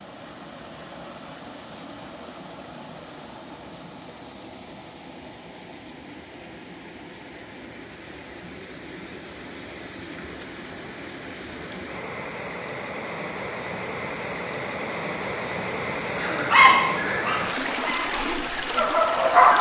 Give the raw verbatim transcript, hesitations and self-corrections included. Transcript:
(no speech)